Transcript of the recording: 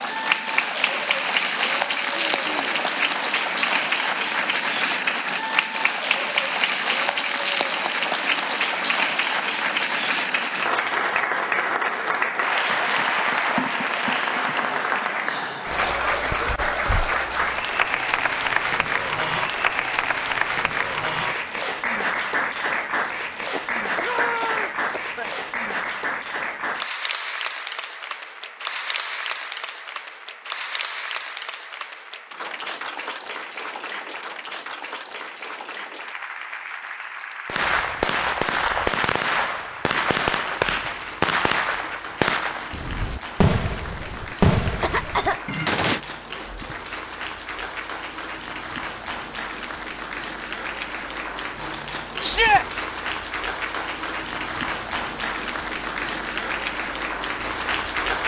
(no speech)